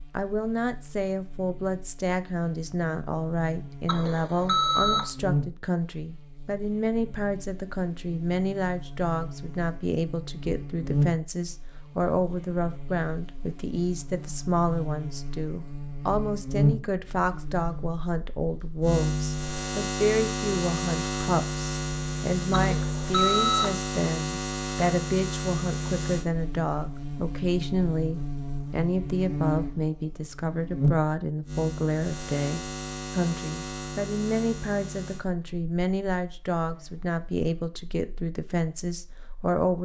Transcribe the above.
I will not say a full-blood staghound is not all right in a level, unobstructed country, but in many parts of the country many large dogs would not be able to get through the fences or over the rough ground with the ease that the smaller ones do. Almost any good fox dog will hunt old wolves, but very few will hunt pups, and my experience has been that a bitch will hunt quicker than a dog. Occasionally, any of the above may be discovered abroad in the full glare of day country, but in many parts of the country many large dogs would not be able to get through the fences or over